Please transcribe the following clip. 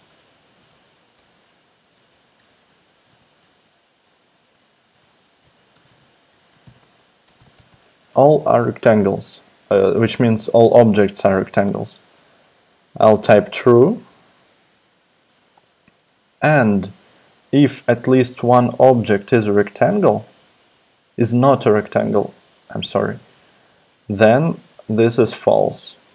All are rectangles, which means all objects are rectangles. I'll type true, and if at least one object is a rectangle, is not a rectangle, I'm sorry, then this is false.